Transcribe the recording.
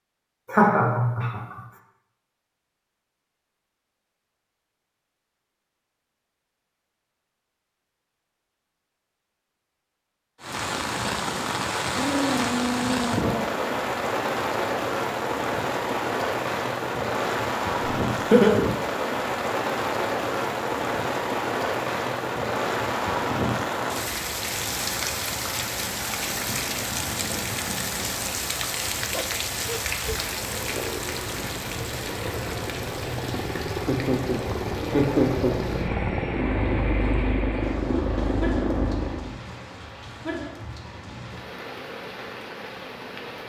(no speech)